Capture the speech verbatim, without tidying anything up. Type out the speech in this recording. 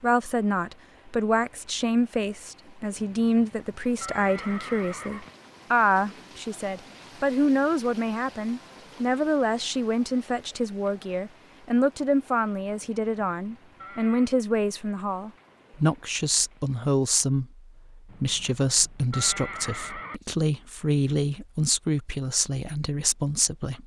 Ralph said naught, but waxed shamefaced, as he deemed that the priest eyed him curiously. "Ah," she said, "but who knows what may happen?" Nevertheless she went and fetched his war gear, and looked at him fondly as he did it on, and went his ways from the hall. Noxious, unwholesome, mischievous and destructive, quickly, freely, unscrupulously and irresponsibly.